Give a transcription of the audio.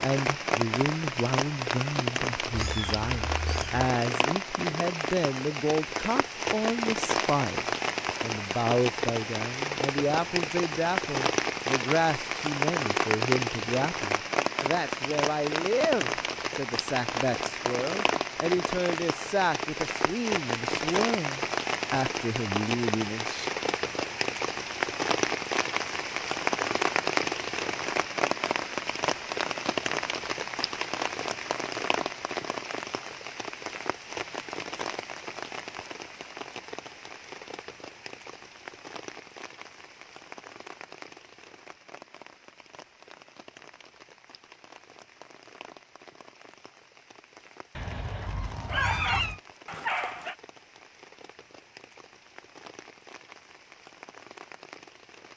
and the wind wound round upon his eye, as if he had been a gold cup on the spine. And the boughs bowed down, and the apples they dapple, the grass too many for him to grapple. "That's where I live," said the sack-backed squirrel, and he turned his sack with a swing and a swirl. After him leaning and